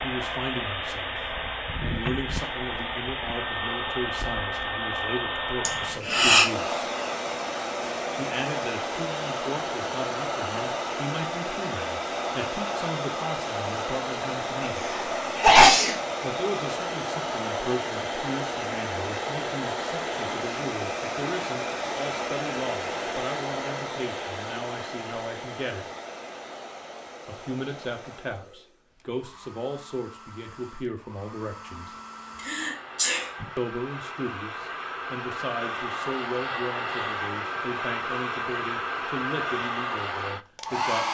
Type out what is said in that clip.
He was finding himself, and learning something of the inner art of military science that he was later to put to such good use. He added that if 294 was not enough for him, he might do 390, and teach some of the classes in the Department of Mathematics. But there was a certain something in Pershing's appearance and manner which made him an exception to the rule that there isn't, I'll study law, but I want an education, and now I see how I can get it. A few minutes after taps, ghosts of all sorts began to appear from all directions. Sober and studious, and besides with so well-drawn visagers that they banked on his ability to lick any Negro boy who got